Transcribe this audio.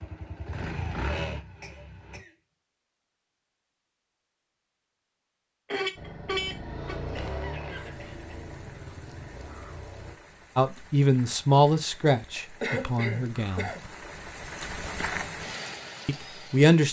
Without even the smallest scratch upon her gown. We understand